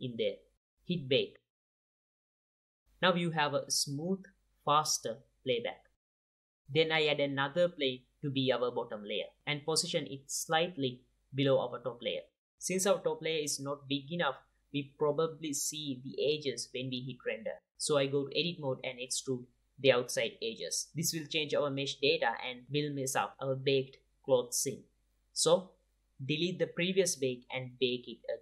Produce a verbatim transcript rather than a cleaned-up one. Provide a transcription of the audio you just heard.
in there. Hit bake. Now you have a smooth, faster playback. Then I add another plane to be our bottom layer and position it slightly below our top layer. Since our top layer is not big enough, we probably see the edges when we hit render. So I go to edit mode and extrude the outside edges. This will change our mesh data and will mess up our baked cloth scene. So delete the previous bake and bake it again.